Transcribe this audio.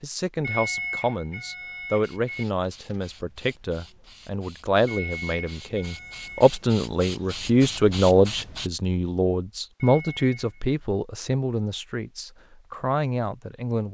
His second House of Commons, though it recognised him as protector and would gladly have made him king, obstinately refused to acknowledge his new lords. Multitudes of people assembled in the streets, crying out that England